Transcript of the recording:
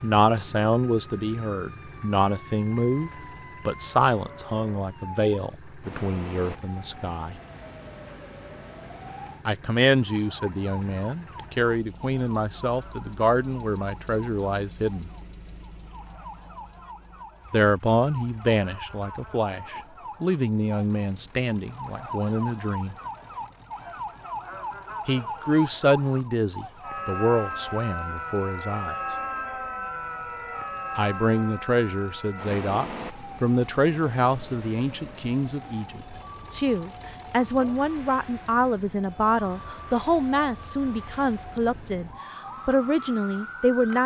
Not a sound was to be heard, not a thing moved, but silence hung like a veil between the earth and the sky. "I command you," said the young man, "to carry the Queen and myself to the garden where my treasure lies hidden." Thereupon he vanished like a flash, leaving the young man standing like one in a dream. He grew suddenly dizzy. The world swam before his eyes. "I bring the treasure," said Zadok, "from the treasure house of the ancient kings of Egypt." True, as when one rotten olive is in a bottle, the whole mass soon becomes corrupted. But originally they were not